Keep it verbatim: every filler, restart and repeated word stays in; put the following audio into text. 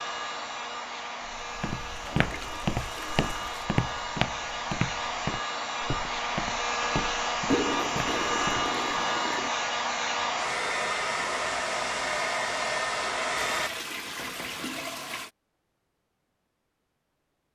(no speech)